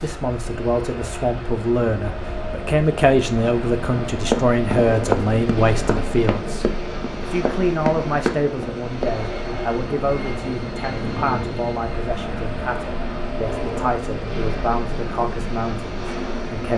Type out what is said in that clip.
This monster dwelt in the swamp of Lerna, but came occasionally over the country destroying herds and laying waste to the fields. If you clean all of my stables in one day, I will give over to you the 10th part of all my possessions and cattle. Yes, the Titan, who was bound to the Caucasus Mountains, and came